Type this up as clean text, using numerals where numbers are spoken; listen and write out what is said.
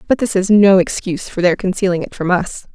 But this is no excuse for their concealing it from us.